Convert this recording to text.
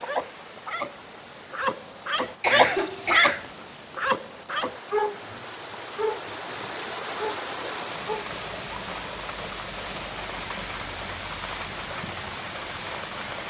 (no speech)